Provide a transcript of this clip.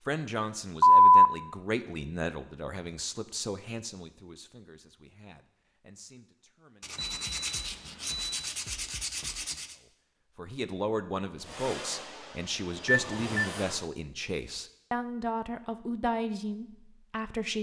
Friend Johnson was evidently greatly nettled at our having slipped so handsomely through his fingers as we had, and seemed determined, for he had lowered one of his boats, and she was just leaving the vessel in chase. Young daughter of Udaijin, after she